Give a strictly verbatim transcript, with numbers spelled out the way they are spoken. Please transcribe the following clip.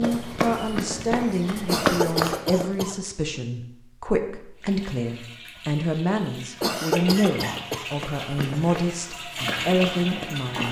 Our understanding was beyond every suspicion, quick and clear, and her manners were the mirror of her own modest and elegant mind.